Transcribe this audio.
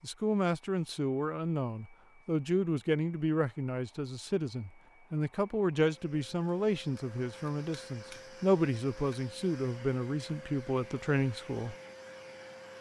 The schoolmaster and Sue were unknown, though Jude was getting to be recognized as a citizen, and the couple were judged to be some relations of his from a distance, nobody supposing Sue to have been a recent pupil at the training school.